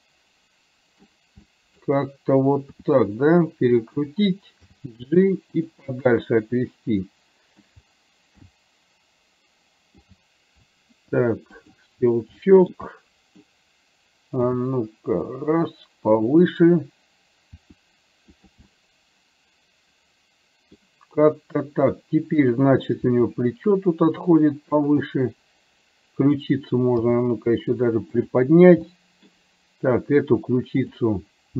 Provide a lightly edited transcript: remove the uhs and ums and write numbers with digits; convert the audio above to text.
Как-то вот так, да, перекрутить G и подальше отвести. Так, щелчок. А ну-ка, раз, повыше. Как-то так. Теперь, значит, у него плечо тут отходит повыше. Ключицу можно, ну-ка, еще даже приподнять. Так, эту ключицу